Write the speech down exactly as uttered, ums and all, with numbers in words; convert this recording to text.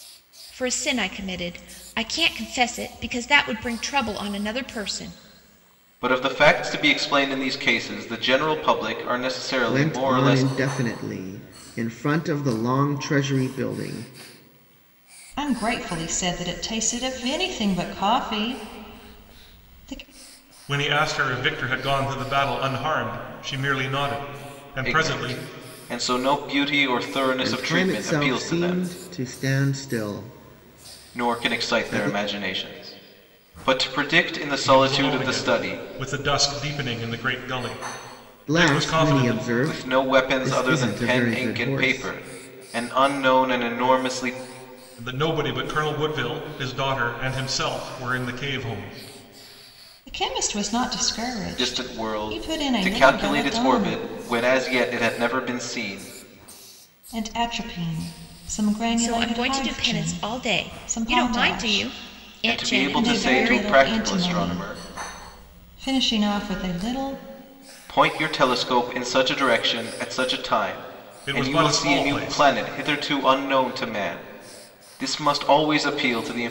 For a sin I committed. I can't confess it, because that would bring trouble on another person. But of the facts to be explained in these cases, the general public are necessarily Went more or less... indefinitely, in front of the long Treasury building. Ungratefully said that it tasted of anything but coffee. The... When he asked her if Victor had gone to the battle unharmed, she merely nodded, and exactly. presently... And so no beauty or thoroughness and of treatment appeals to them. to stand still. Nor can excite their imaginations. But to predict in the solitude of the study, with the dusk deepening in the great gully, Dick was confident, observed, with no weapons other than pen, ink, and horse. paper, an unknown and enormously... That nobody but Colonel Woodville, his daughter, and himself were in the cave home. The chemist was not discouraged. Distant world, he put in a to calculate its orbit, when as yet it had never been seen. And atropine, some granulated So I'm going hydrogen, to do penance all day. Some you don't mind, do you? And to be able to say to a practical astronomer, finishing off with a little... Point your telescope in such a direction at such a time, it and you will see a new place. planet hitherto unknown to man. This must always appeal to the